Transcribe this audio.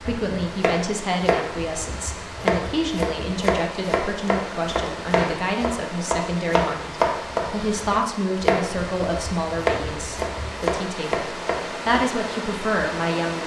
Frequently, he bent his head in acquiescence, and occasionally interjected a pertinent question under the guidance of his secondary mind, but his thoughts moved in a circle of smaller reeds. The tea table. That is what you prefer, my young